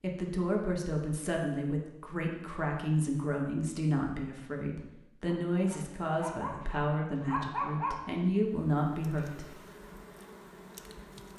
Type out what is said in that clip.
If the door burst open suddenly with great crackings and groanings, do not be afraid. The noise is caused by the power of the magic root, and you will not be hurt.